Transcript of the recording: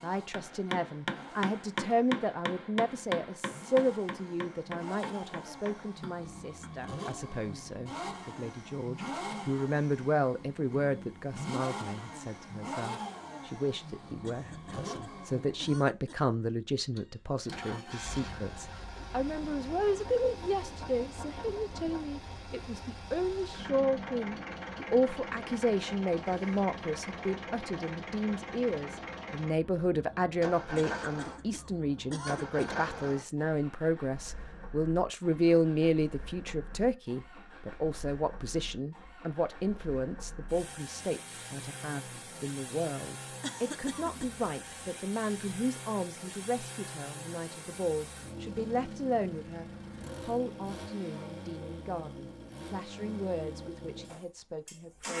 I trust in heaven. I had determined that I would never say a syllable to you that I might not have spoken to my sister. I suppose so, said Lady George, who remembered well every word that Gus Mildmay had said to herself. She wished that he were her cousin, so that she might become the legitimate depository of his secrets. I remember as well as I did yesterday, Sir Henry telling me it was the only sure thing. The awful accusation made by the Marquis had been uttered in the Dean's ears. The neighbourhood of Adrianople and the eastern region, where the great battle is now in progress, will not reveal merely the future of Turkey, but also what position and what influence the Balkan states are to have in the world. It could not be right that the man from whose arms he had rescued her on the night of the ball should be left alone with her the whole afternoon in Deanery Garden, flattering words with which he had spoken her praise.